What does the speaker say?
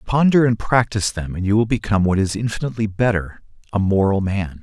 Ponder and practice them, and you will become what is infinitely better, a moral man.